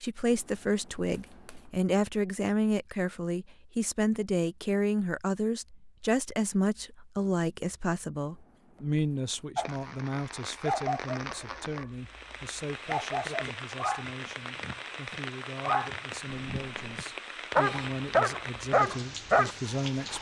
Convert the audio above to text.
She placed the first twig, and after examining it carefully, he spent the day carrying her others just as much alike as possible. The meanness which marked them out as fit implements of tyranny was so precious in his estimation that he regarded it with some indulgence, even when it was exhibited with his own